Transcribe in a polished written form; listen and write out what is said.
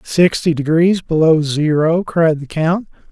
60 degrees below zero, cried the Count.